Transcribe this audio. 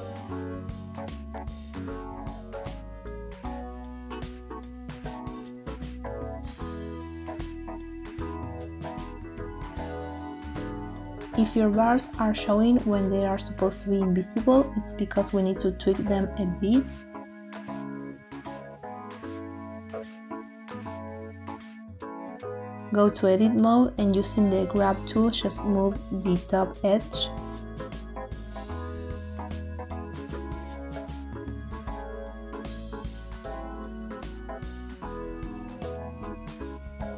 If your bars are showing when they are supposed to be invisible, it's because we need to tweak them a bit. Go to edit mode and using the grab tool just move the top edge.